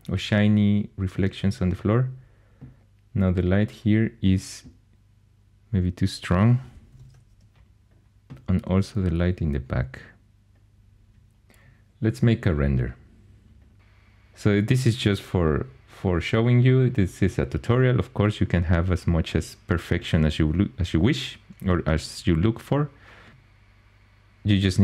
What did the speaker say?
or shiny reflections on the floor. Now the light here is maybe too strong, and also the light in the back. Let's make a render. So this is just for showing you. This is a tutorial. Of course, you can have as much as perfection as you wish or as you look for. You just